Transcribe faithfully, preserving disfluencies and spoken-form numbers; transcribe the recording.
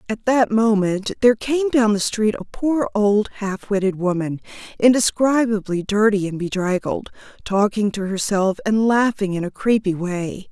At that moment, there came down the street a poor old half-witted woman, indescribably dirty and bedraggled, talking to herself and laughing in a creepy way.